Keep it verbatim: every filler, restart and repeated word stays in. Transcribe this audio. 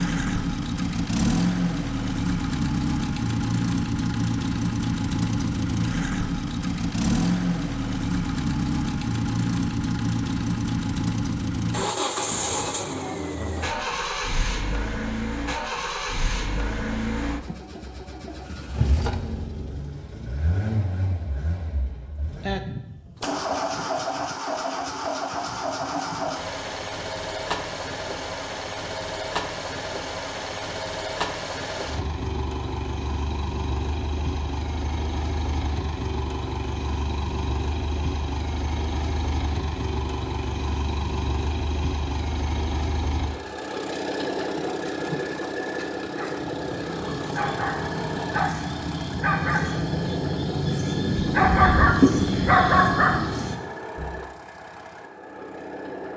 Evet.